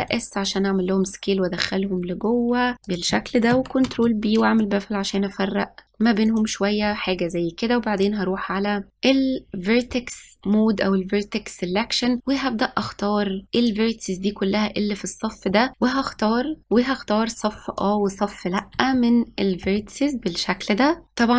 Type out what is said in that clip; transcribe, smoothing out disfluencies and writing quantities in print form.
اس عشان اعمل لهم سكيل وادخلهم لجوه بالشكل ده، وكنترول بي واعمل بافل عشان افرق ما بينهم شوية حاجة زي كده. وبعدين هروح على الفيرتكس مود او الفيرتكس سيلكشن وهبدأ اختار الفيرتسز دي كلها اللي في الصف ده، وهختار صف وصف لا من الفيرتسز بالشكل ده. طبعا